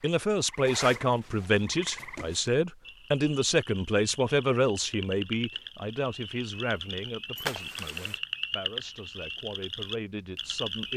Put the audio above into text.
"In the first place, I can't prevent it," I said, "and in the second place, whatever else he may be, I doubt if he's ravening at the present moment." Barras, as their quarry paraded its sudden